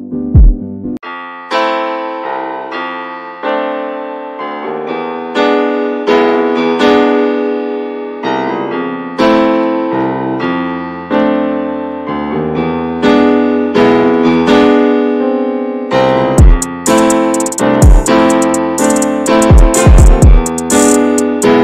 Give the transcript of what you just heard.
(no speech)